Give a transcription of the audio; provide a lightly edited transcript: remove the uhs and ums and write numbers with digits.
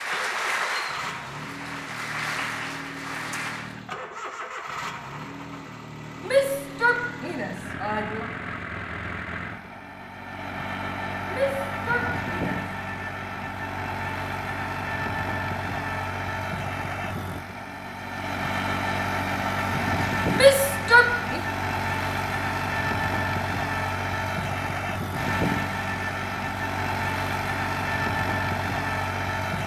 Mr. Penis, I do. Mr. Penis. Mr. Penis.